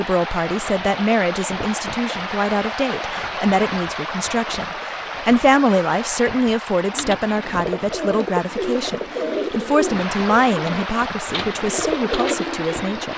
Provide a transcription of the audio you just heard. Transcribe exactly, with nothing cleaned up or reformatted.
The Liberal Party said that marriage is an institution quite out of date and that it needs reconstruction. And family life certainly afforded Stepan Arkadyevitch little gratification. It forced him into lying and hypocrisy, which was so repulsive to his nature.